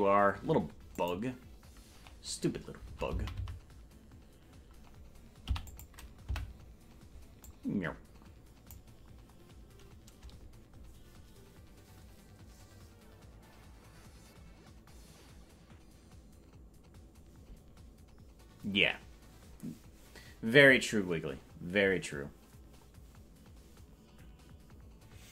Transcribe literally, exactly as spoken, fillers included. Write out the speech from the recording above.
You are little bug. Stupid little bug. Meow. Yeah. Very true, Wiggly. Very true.